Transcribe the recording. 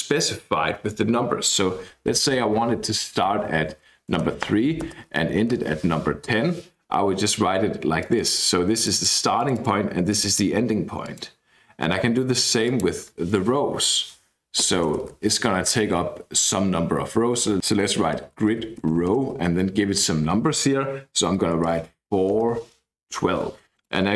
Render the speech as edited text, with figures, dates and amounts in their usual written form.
specified with the numbers. So let's say I wanted to start at number 3 and end it at number 10. I would just write it like this. So this is the starting point and this is the ending point. And I can do the same with the rows. So it's going to take up some number of rows. So let's write grid row and then give it some numbers here. So I'm going to write 4, 12. And